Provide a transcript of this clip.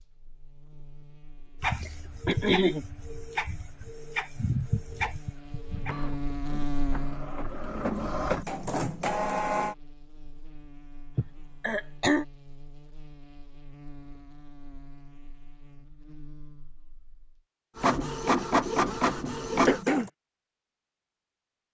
(no speech)